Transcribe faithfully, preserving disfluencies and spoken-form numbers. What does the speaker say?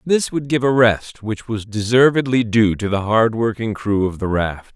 This would give a rest which was deservedly due to the hard-working crew of the raft.